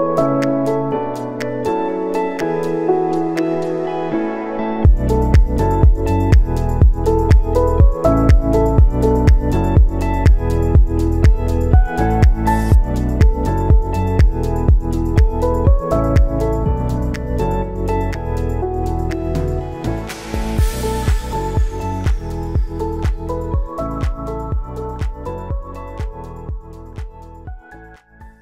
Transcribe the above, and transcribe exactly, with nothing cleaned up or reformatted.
(no speech)